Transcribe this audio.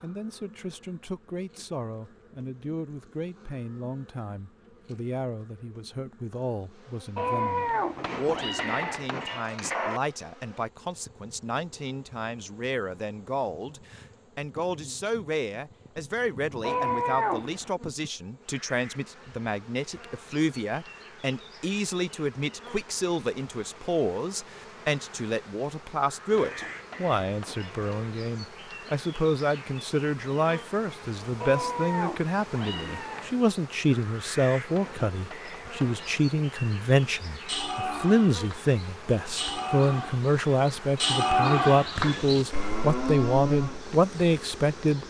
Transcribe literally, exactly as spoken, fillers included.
And then Sir Tristram took great sorrow, and endured with great pain long time, for the arrow that he was hurt withal was envenomed. Water is nineteen times lighter, and by consequence nineteen times rarer than gold, and gold is so rare as very readily and without the least opposition to transmit the magnetic effluvia, and easily to admit quicksilver into its pores, and to let water pass through it. Why, answered Burlingame, I suppose I'd consider July first as the best thing that could happen to me. She wasn't cheating herself or Cuddy. She was cheating convention, a flimsy thing at best. For in commercial aspects of the polyglot peoples, what they wanted, what they expected,